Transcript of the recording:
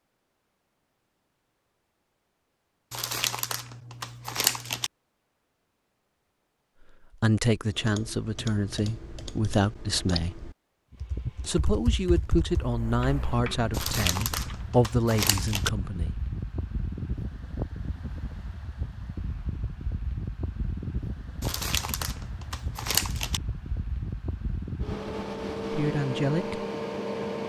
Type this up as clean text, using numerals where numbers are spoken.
And take the chance of eternity without dismay. Suppose you had put it on 9 parts out of 10 of the ladies in company. Beard Angelic?